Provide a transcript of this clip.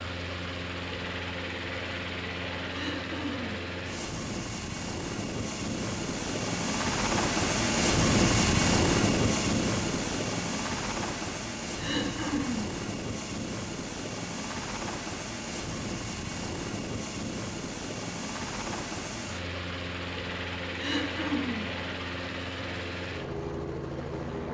(no speech)